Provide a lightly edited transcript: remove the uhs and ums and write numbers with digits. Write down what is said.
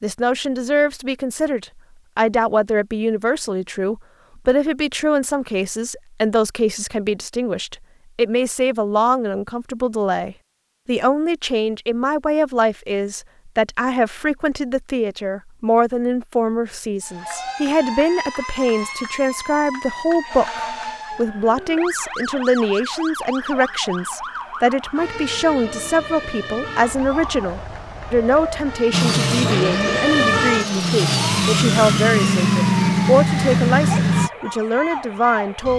This notion deserves to be considered. I doubt whether it be universally true, but if it be true in some cases, and those cases can be distinguished, it may save a long and uncomfortable delay. The only change in my way of life is that I have frequented the theatre more than in former seasons. He had been at the pains to transcribe the whole book, with blottings, interlineations, and corrections, that it might be shown to several people as an original, under no temptation to deviate in any degree from truth, which he held very sacred, or to take a license, which a learned divine told